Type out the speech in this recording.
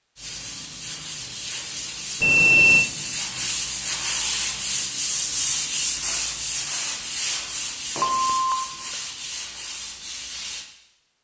(no speech)